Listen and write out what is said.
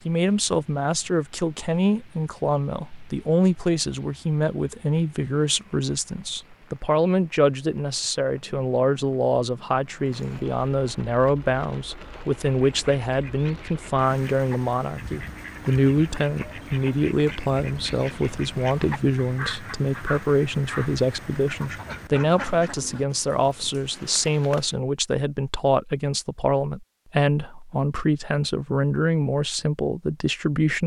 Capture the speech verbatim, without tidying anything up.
He made himself master of Kilkenny and Clonmel, the only places where he met with any vigorous resistance. The Parliament judged it necessary to enlarge the laws of high treason beyond those narrow bounds within which they had been confined during the monarchy. The new lieutenant immediately applied himself with his wonted vigilance to make preparations for his expedition. They now practiced against their officers the same lesson which they had been taught against the Parliament, and, on pretense of rendering more simple the distribution